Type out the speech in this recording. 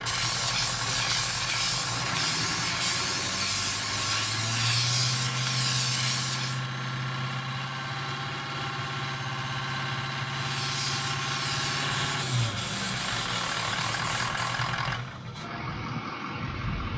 (no speech)